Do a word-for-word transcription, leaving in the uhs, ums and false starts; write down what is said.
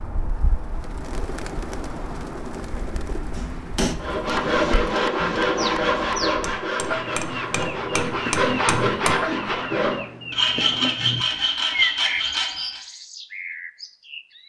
(no speech)